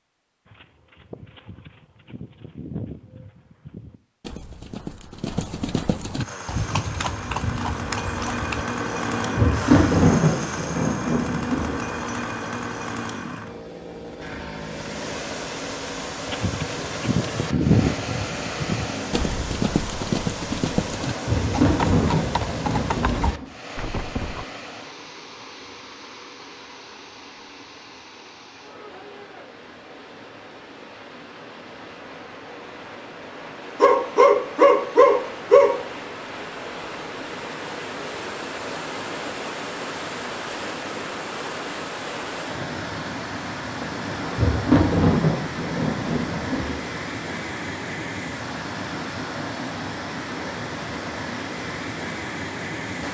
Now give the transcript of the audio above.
(no speech)